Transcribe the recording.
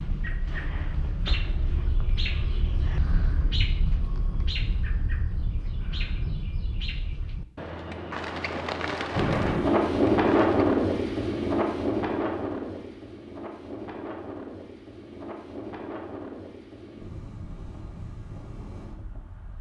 (no speech)